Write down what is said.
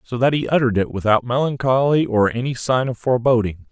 so that he uttered it without melancholy or any sign of foreboding.